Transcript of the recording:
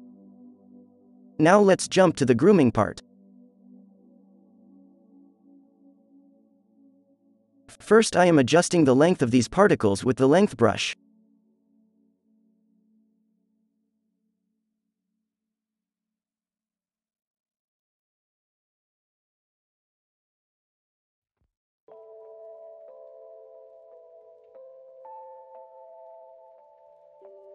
Now let's jump to the grooming part. First, I am adjusting the length of these particles with the length brush.